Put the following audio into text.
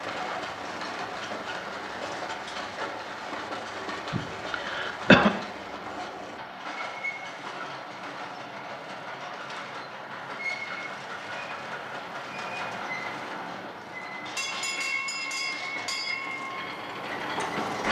(no speech)